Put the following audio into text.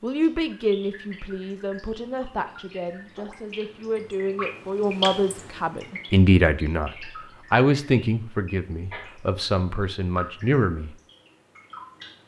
Will you begin, if you please, and put in the thatch again, just as if you were doing it for your mother's cabin? Indeed I do not. I was thinking, forgive me, of some person much nearer me.